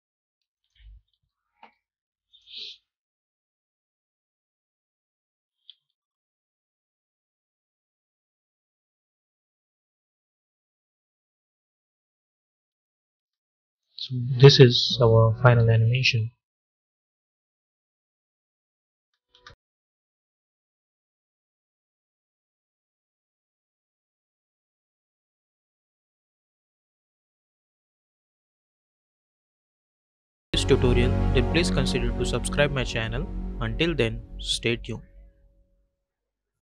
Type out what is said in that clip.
So this is our final animation. This tutorial, then please consider to subscribe my channel. Until then, stay tuned.